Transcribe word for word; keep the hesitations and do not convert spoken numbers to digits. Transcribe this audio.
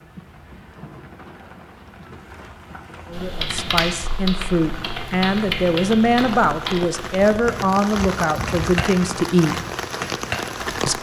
Of spice and fruit, and that there was a man about who was ever on the lookout for good things to eat.